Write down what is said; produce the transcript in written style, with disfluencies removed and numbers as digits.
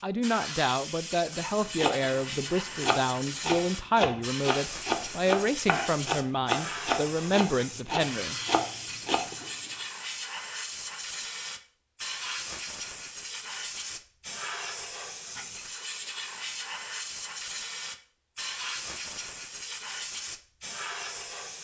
I do not doubt but that the healthier air of the Bristol Downs will entirely remove it, by erasing from her mind the remembrance of Henry.